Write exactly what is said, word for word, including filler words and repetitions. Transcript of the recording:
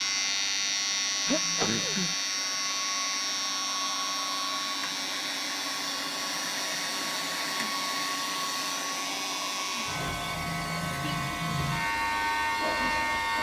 (no speech)